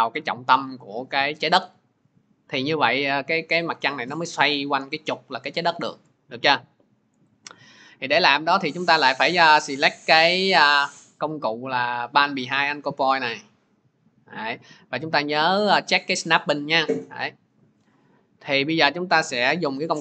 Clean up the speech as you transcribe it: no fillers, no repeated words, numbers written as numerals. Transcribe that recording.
cái trọng tâm của cái trái đất. Thì như vậy cái mặt trăng này nó mới xoay quanh cái trục là cái trái đất được chưa? Thì để làm đó thì chúng ta lại phải select cái công cụ là Band Behind Anchor Point này. Đấy. Và chúng ta nhớ check cái snapping nha. Đấy. Thì bây giờ chúng ta sẽ dùng cái công